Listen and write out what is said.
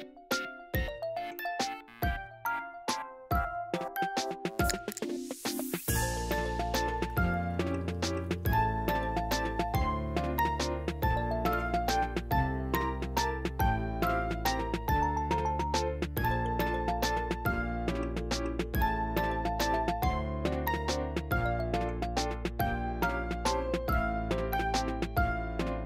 (no speech)